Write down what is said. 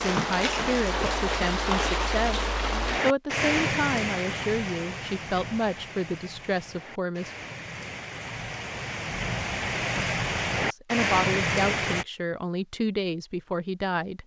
in high spirits at Sir Sampson's success, though at the same time, I assure you, she felt much for the distress of poor Miss and a bottle of gout tincture only 2 days before he died.